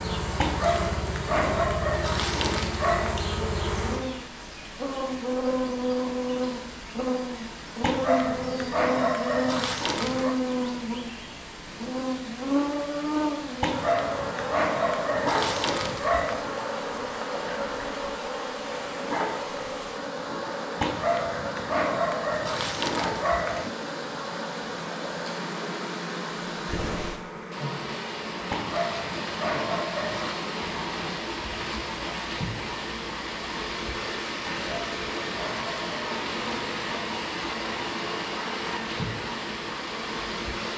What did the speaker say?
(no speech)